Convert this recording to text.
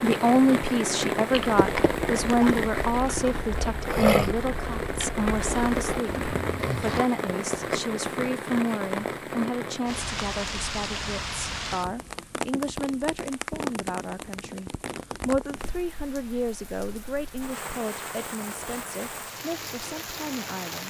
The only peace she ever got was when they were all safely tucked in their little cots and were sound asleep, for then at least she was free from worry and had a chance to gather her scattered wits. Are Englishmen better informed about our country? More than 300 years ago, the great English poet Edmund Spenser lived for some time in Ireland.